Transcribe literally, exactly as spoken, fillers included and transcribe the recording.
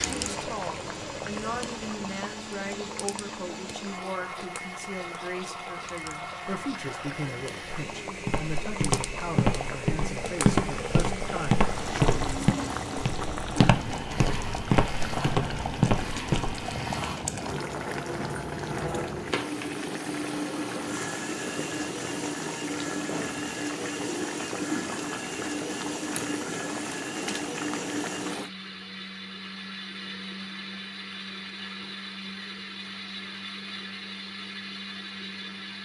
Stall, a not-even-man's ragged overcoat which he wore to conceal the grace of her figure. Her features became a little pinched, and the touches of powder on her handsome face for the first time.